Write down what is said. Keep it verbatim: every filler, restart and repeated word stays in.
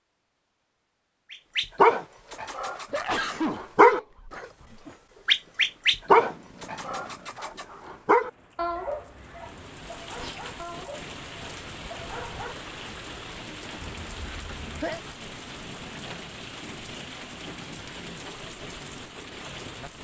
(no speech)